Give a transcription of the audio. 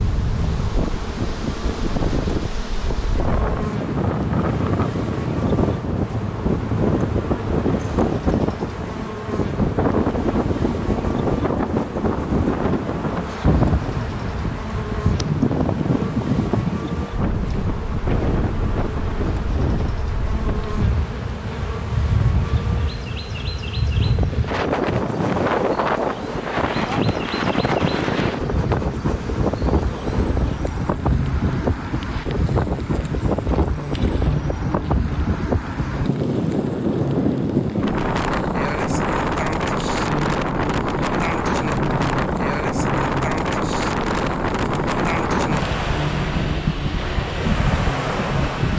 (no speech)